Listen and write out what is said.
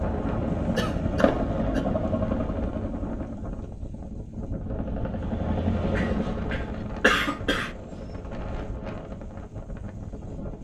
(no speech)